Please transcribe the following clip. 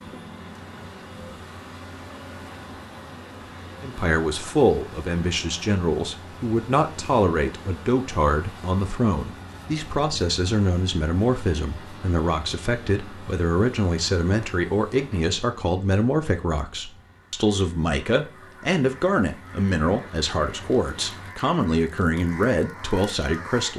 Empire was full of ambitious generals who would not tolerate a dotard on the throne. These processes are known as metamorphism, and the rocks affected, whether originally sedimentary or igneous, are called metamorphic rocks. Crystals of mica and of garnet, a mineral as hard as quartz, commonly occurring in red 12-sided crystals.